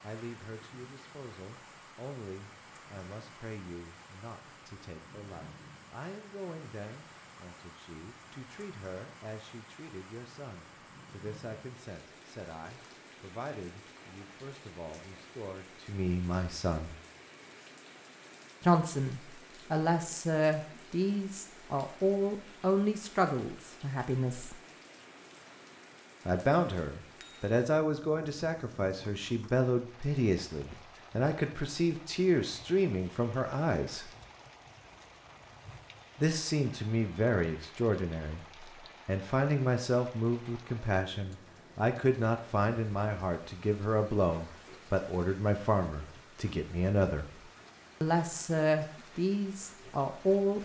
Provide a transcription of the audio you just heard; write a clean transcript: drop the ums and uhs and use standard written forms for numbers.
I leave her to your disposal, only I must pray you not to take her life." "I am going then," answered she, "to treat her as she treated your son." "To this I consent," said I, "provided you first of all restore to me my son." Johnson. "Alas, sir, these are all only struggles for happiness." I bound her, but as I was going to sacrifice her, she bellowed piteously, and I could perceive tears streaming from her eyes. This seemed to me very extraordinary, and finding myself moved with compassion, I could not find in my heart to give her a blow, but ordered my farmer to get me another. "Alas, sir, these are all